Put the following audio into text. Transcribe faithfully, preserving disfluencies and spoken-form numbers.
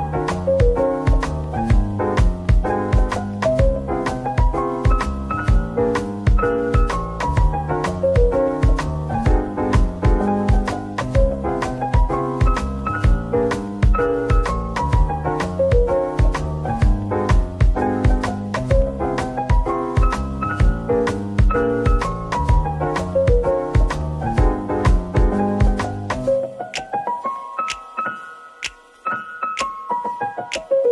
(no speech)